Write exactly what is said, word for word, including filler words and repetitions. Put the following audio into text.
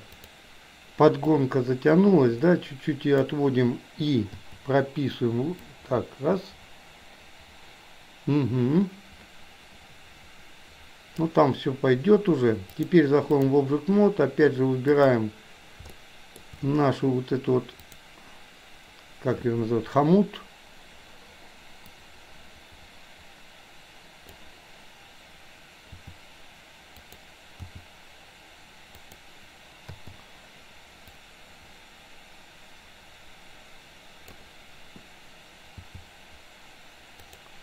подгонка затянулась, да, чуть-чуть ее отводим и прописываем. Так, раз. Угу. Ну там все пойдет уже. Теперь заходим в Object Mode, опять же выбираем нашу вот эту вот, как ее называют, хомут.